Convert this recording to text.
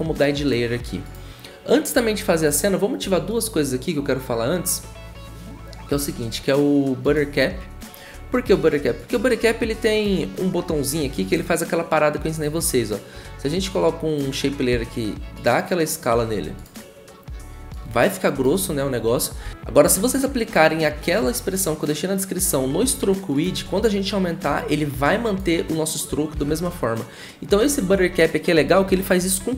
Vou mudar de layer aqui. Antes também de fazer a cena, vamos ativar duas coisas aqui que eu quero falar antes. Que é o seguinte, que é o Buttercap. Por que o Buttercap? Porque o Buttercap ele tem um botãozinho aqui que ele faz aquela parada que eu ensinei vocês, ó. Se a gente coloca um Shape Layer aqui, dá aquela escala nele, vai ficar grosso, né, o negócio. Agora, se vocês aplicarem aquela expressão que eu deixei na descrição no Stroke Width, quando a gente aumentar, ele vai manter o nosso stroke da mesma forma. Então esse Buttercap aqui é legal que ele faz isso com